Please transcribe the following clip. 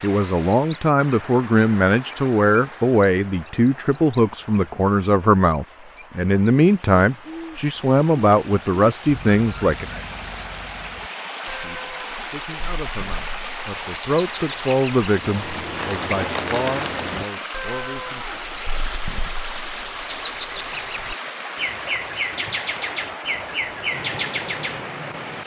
It was a long time before Grim managed to wear away the 2 triple hooks from the corners of her mouth, and in the meantime, she swam about with the rusty things like sticking out of her mouth. But the throat that swallowed the victim was by far the most horrible sensation.